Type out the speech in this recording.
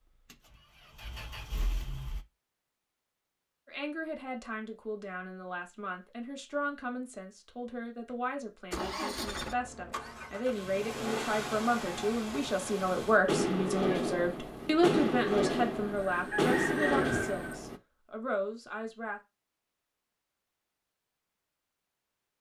Her anger had had time to cool down in the last month, and her strong common sense told her that the wiser plan would be to make the best of it. At any rate, it can be tried for a month or two, and we shall see how it works, musingly observed. She lifted Ventnor's head from her lap, resting it on the silks, arose, eyes rapt,